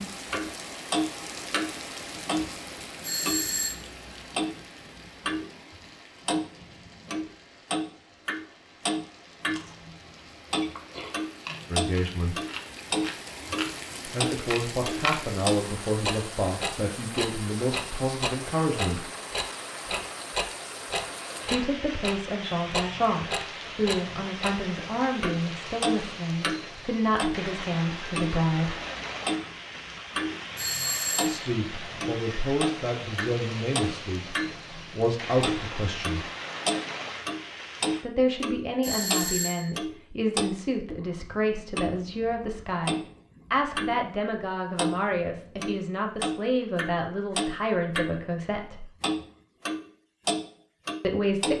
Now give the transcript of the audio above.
Engagement. And it was but half an hour before he left Bath that he gave him the most positive encouragement. He took the place of Jean Valjean, who, on account of his arm being still in a sling, could not give his hand to the bride. Sleep, or repose that deserved the name of sleep, was out of the question. That there should be any unhappy men is in sooth a disgrace to the azure of the sky. Ask that demagogue of a Marius if he is not the slave of that little tyrant of a Cosette. It weighs 6